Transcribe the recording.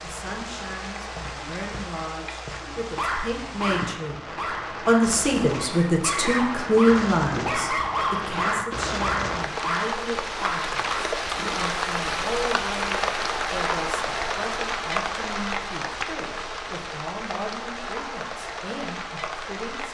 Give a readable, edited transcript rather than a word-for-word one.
The sun shines on Merton Lodge with its pink May tree, on the cedars with its 2 clean limes. It casts its shadow on ivy and all around there was a pleasant afternoon tea, too, with warm autumn fragrance and a pretty